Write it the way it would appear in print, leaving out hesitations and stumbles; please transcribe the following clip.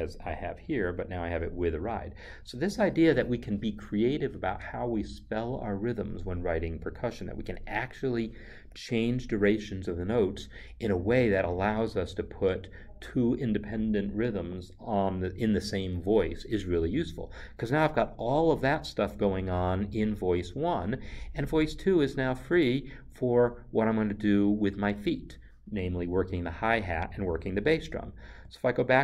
as I have here, but now I have it with a ride. So this idea that we can be creative about how we spell our rhythms when writing percussion, that we can actually change durations of the notes in a way that allows us to put two independent rhythms in the same voice is really useful. Because now I've got all of that stuff going on in voice 1, and voice 2 is now free for what I'm going to do with my feet, namely working the hi-hat and working the bass drum. So if I go back